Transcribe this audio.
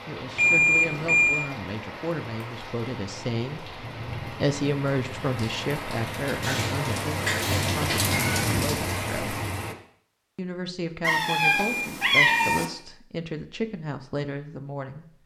It was strictly a milk run, Major Quartermain was quoted as saying, as he emerged from his shift after University of California poultry specialist entered the chicken house later in the morning.